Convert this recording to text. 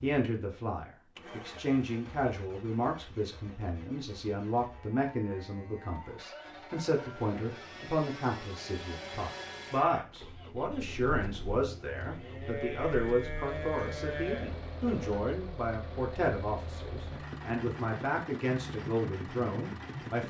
He entered the flyer, exchanging casual remarks with his companions as he unlocked the mechanism of the compass and set the pointer upon the capital city of Tarth. But what assurance was there that the other was Carthoris at the inn? Soon joined by a quartet of officers, and with my back against a golden throne, by